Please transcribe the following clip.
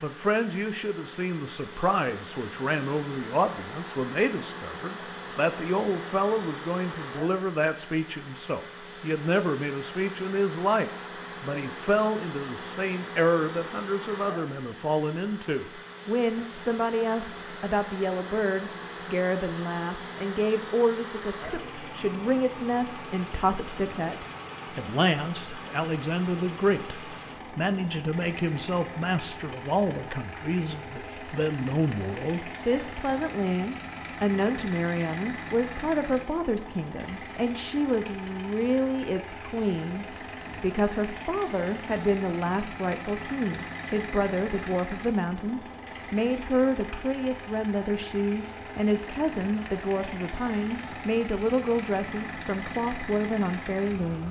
But friends, you should have seen the surprise which ran over the audience when they discovered that the old fellow was going to deliver that speech himself. He had never made a speech in his life, but he fell into the same error that hundreds of other men have fallen into. When somebody asked about the yellow bird, Garabin laughed and gave orders that the cook should wring its neck and toss it to the cat. At last, Alexander the Great managed to make himself master of all the countries of the then known world. This pleasant land, unknown to Mariana, was part of her father's kingdom, and she was really its queen because her father had been the last rightful king. His brother, the dwarf of the mountain, made her the prettiest red leather shoes, and his cousins, the dwarfs of the pines, made the little girl dresses from cloth woven on fairy looms.